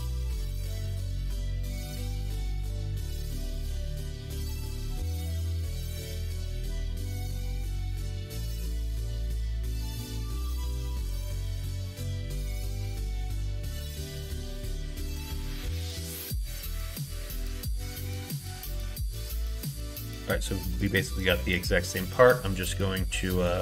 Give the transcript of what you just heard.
Alright, so we basically got the exact same part. I'm just going to